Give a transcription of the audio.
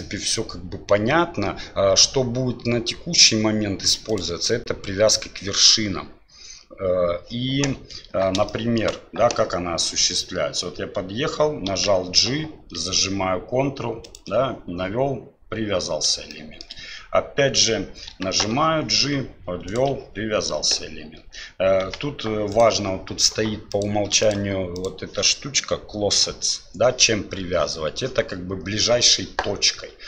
все как бы понятно. Что будет на текущий момент использоваться, это привязка к вершинам. И, например, да, как она осуществляется. Вот я подъехал, нажал G, зажимаю Ctrl, да, навел, привязался элемент. Опять же нажимаю G, подвел, привязался элемент. Тут важно, вот тут стоит по умолчанию вот эта штучка closets, да, чем привязывать. Это как бы ближайшей точкой.